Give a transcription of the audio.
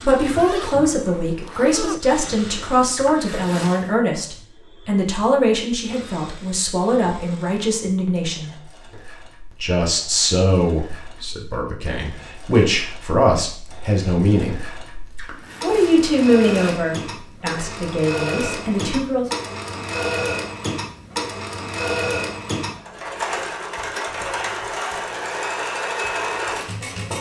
But before the close of the week, Grace was destined to cross swords with Eleanor in earnest, and the toleration she had felt was swallowed up in righteous indignation. "Just so," said Barbicane, which, for us, has no meaning. "What are you two mooning over?" asked the gay voice, and the two girls...